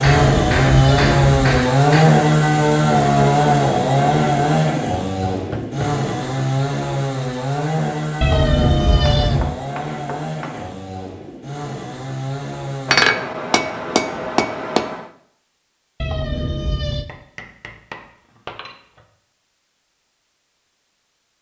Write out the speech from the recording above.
(no speech)